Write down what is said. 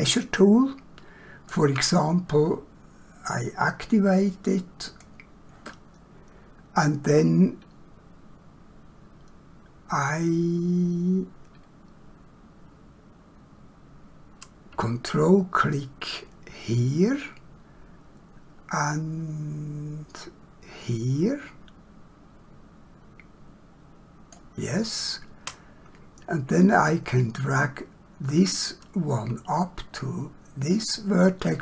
Azure tool. For example, I activate it and then I control click here and here. Yes. And then I can drag this one up to this vertex